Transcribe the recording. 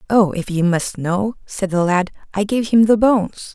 "Oh, if you must know," said the lad, "I gave him the bones."